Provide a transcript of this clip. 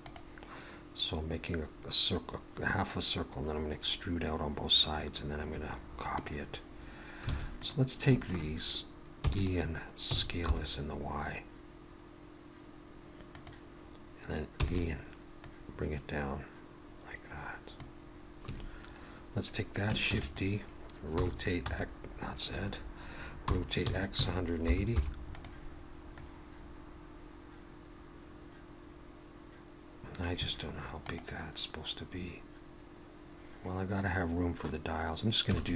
So I'm making a circle, half a circle, and then I'm going to extrude out on both sides, and then I'm going to copy it. So let's take these E and scale this in the Y. And then E and bring it down like that. Let's take that, Shift D, rotate X, not Z, rotate X 180. I just don't know how big that's supposed to be. Well, I gotta have room for the dials. I'm just gonna do